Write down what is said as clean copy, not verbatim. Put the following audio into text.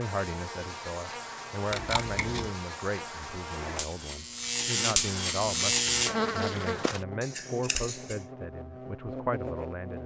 hardiness at his door, and where I found my new room a great improvement on my old one, it not being at all musty, and having an immense 4-post bedstead in it, which was quite a little landed